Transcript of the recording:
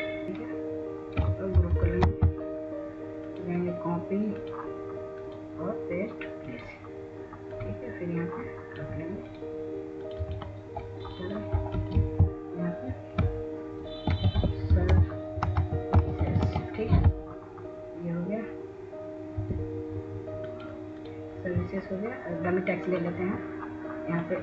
और ब्रोकली जाएंगे कॉपी और पेस्ट प्लेस, ठीक है। फिर यहाँ पे रख लेंगे, चलो यहाँ पे सर्व, ठीक है, ये हो गया सर्विसेज हो गया। डमी टेक्स्ट ले लेते हैं यहाँ पे